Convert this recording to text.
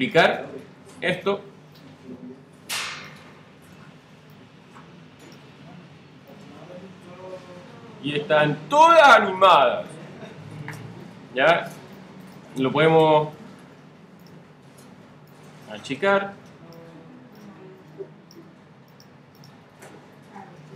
picar esto y están todas animadas. Ya lo podemos achicar.